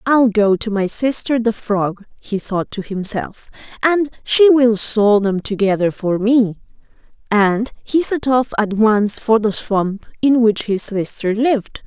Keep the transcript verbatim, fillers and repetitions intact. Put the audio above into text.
"I'll go to my sister the frog," he thought to himself, "and she will sew them together for me." And he set off at once for the swamp in which his sister lived.